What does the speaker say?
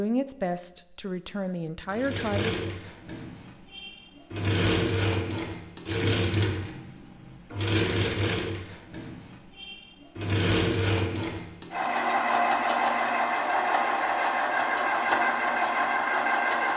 doing its best to return the entire tribe.